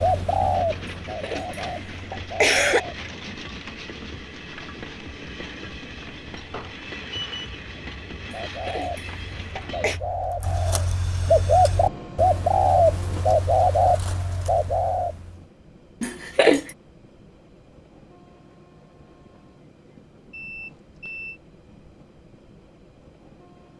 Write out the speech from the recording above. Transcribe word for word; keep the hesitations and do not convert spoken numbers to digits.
(no speech)